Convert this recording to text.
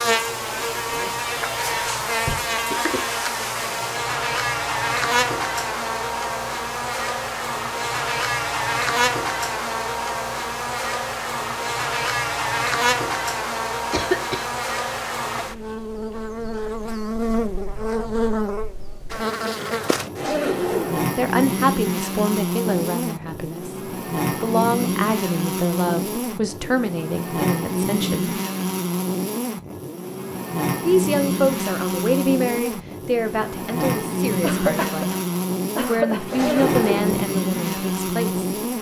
Their unhappiness formed a halo around their happiness. The long agony of their love was terminating in an ascension. These young folks are on the way to be married. They are about to enter the serious part of life, where the fusion of the man and the woman takes place.